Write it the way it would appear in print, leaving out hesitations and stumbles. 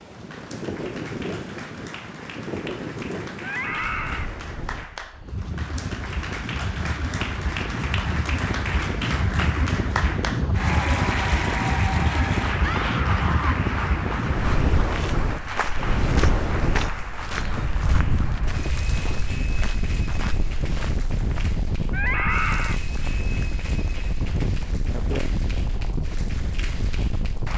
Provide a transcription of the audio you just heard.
Okay.